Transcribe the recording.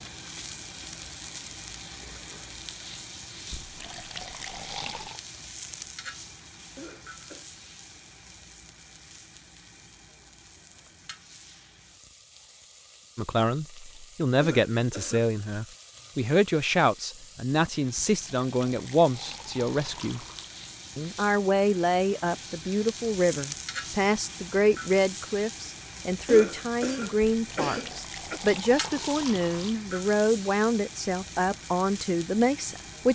McLaren, you'll never get men to sailing her. We heard your shouts, and Natty insisted on going at once to your rescue. Our way lay up the beautiful river, past the great red cliffs, and through tiny green parks. But just before noon, the road wound itself up onto the mesa, which